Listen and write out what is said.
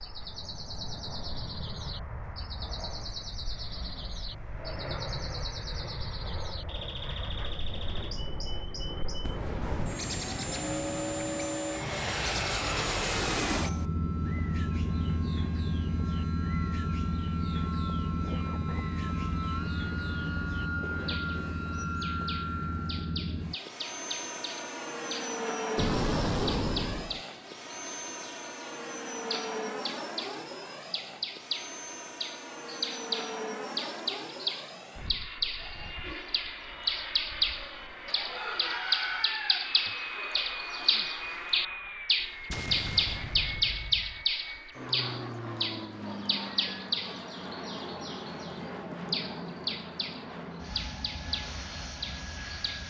(no speech)